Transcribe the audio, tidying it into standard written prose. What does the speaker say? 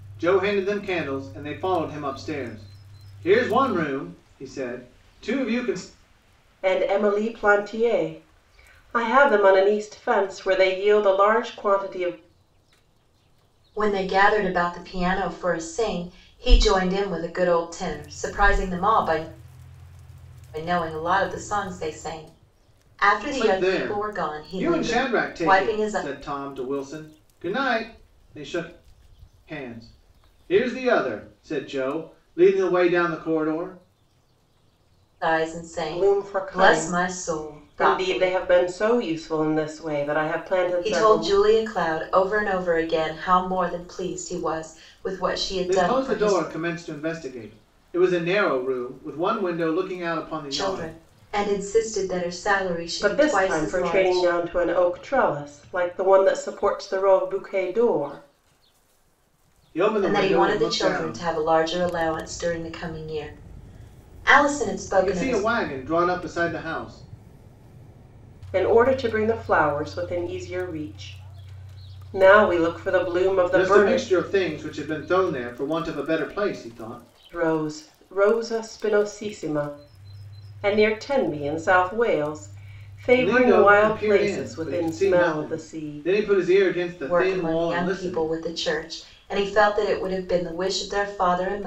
Joe handed them candles, and they followed him upstairs. "Here's one room," he said. "2 of you can..." "And Emily Plantier. I have them on an east fence where they yield a large quantity of..." When they gathered about the piano for a sing, he joined in with a good old tenor, surprising them all by knowing a lot of the songs they sang. After the young people were gone, he lingered, wiping his eyes, said Tom to Wilson. "Good night." They shook hands. "Here's the other," said Joe, leading the way down the corridor. And saying, "Bloom for kind. Bless my soul." Indeed, they have been so useful in this way that I have planted He told Julia Cloud over and over again how more than pleased he was with what she had done. They closed the door and commenced to investigate. It was a narrow room with one window looking out upon the children, and insisted that her salary should be twice as large. But this time for trading down to an oak trellis, like the one that supports the row of bouquet d'or. And that he wanted the children to have a larger allowance during the coming year. Allison had spoken of... You could see a wagon drawn up beside the house, in order to bring the flowers within easier reach. Now we look for the bloom of the burnished... Just a mixture of things which had been thrown there for want of a better place, he thought. Rose, Rosa spinosissima, and near Tenby in South Wales, favouring wild places within smell of the sea. Then he put his ear against the thin wall and listened. Work among young people with the church, and he felt that it would have been the wish of their father and